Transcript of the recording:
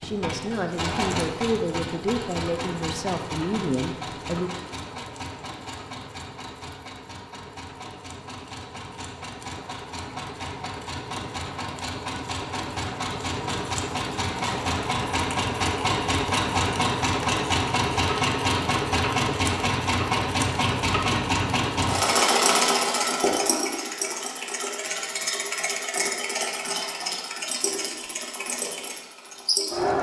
She must not impede or favor with the Duke by making herself the medium,